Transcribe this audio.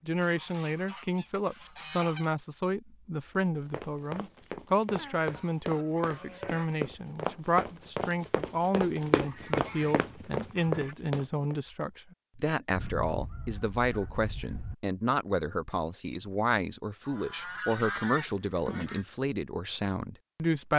A generation later, King Philip, son of Massasoit, the friend of the Pilgrims, called his tribesmen to a war of extermination which brought the strength of all New England to the field and ended in his own destruction. That, after all, is the vital question, and not whether her policy is wise or foolish, or her commercial development inflated or sound. Produced by